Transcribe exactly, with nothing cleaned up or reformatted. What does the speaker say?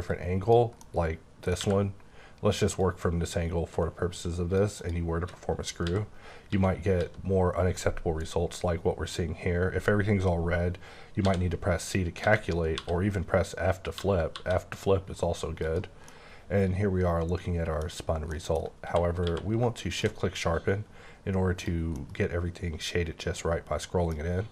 different angle, like this one, let's just work from this angle for the purposes of this, and you were to perform a screw, you might get more unacceptable results like what we're seeing here. If everything's all red, you might need to press C to calculate, or even press F to flip. F to flip is also good. And here we are looking at our spun result. However, we want to shift click sharpen in order to get everything shaded just right by scrolling it in.